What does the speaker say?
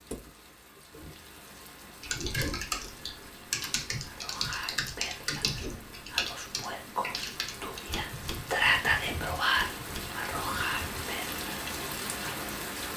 A los puercos, tu día trata de probar arrojar perlas.